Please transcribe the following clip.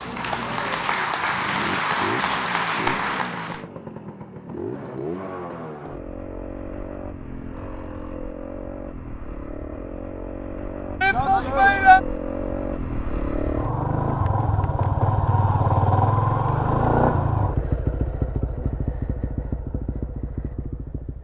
(no speech)